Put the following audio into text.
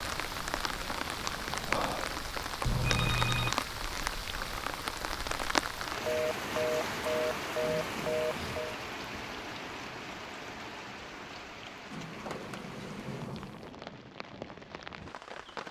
(no speech)